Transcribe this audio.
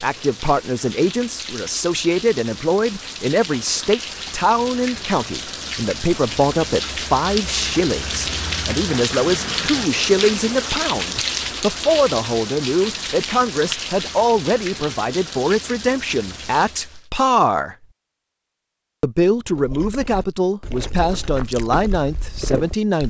Active partners and agents were associated and employed in every state, town, and county, and the paper bought up at 5 shillings, and even as low as 2 shillings in the pound, before the holder knew that Congress had already provided for its redemption at par. The bill to remove the capital was passed on July 9, 1790.